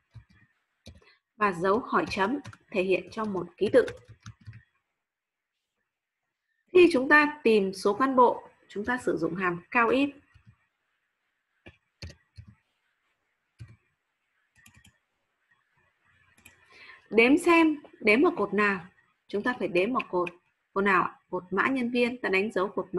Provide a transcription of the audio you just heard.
Và dấu hỏi chấm thể hiện trong một ký tự. Khi chúng ta tìm số cán bộ, chúng ta sử dụng hàm cao ít. Đếm xem, đếm ở cột nào? Chúng ta phải đếm ở cột nào ạ? Cột mã nhân viên, ta đánh dấu cột mã.